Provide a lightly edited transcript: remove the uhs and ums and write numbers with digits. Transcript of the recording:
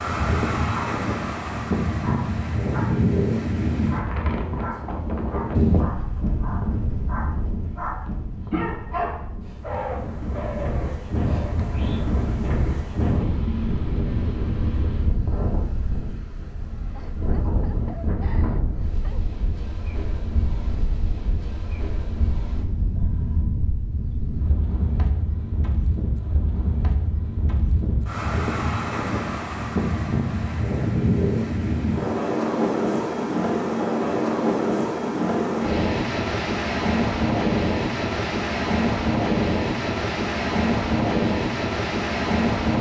(no speech)